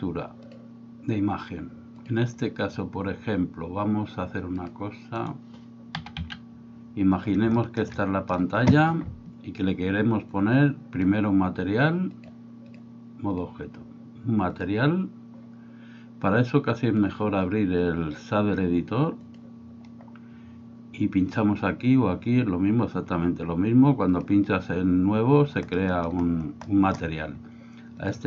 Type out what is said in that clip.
captura de imagen. En este caso, por ejemplo, vamos a hacer una cosa. Imaginemos que esta es la pantalla y que le queremos poner primero un material, modo objeto, un material. Para eso casi es mejor abrir el Shader Editor y pinchamos aquí o aquí, es lo mismo, exactamente lo mismo. Cuando pinchas en nuevo se crea un material. A este